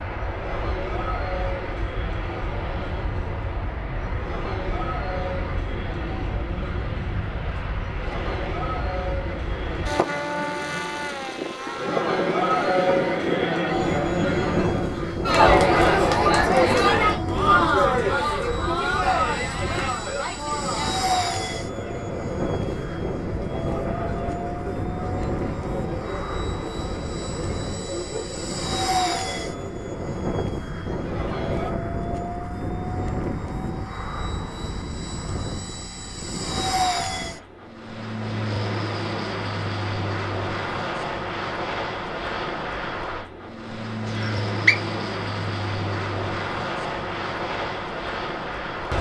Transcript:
(no speech)